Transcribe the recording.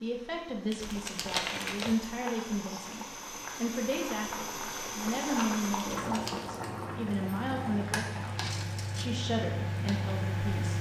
The effect of this piece of blacklead was entirely convincing, and for days after, whenever Minnie made a sentence, even a mile from the cookhouse, she shuddered and held her peace.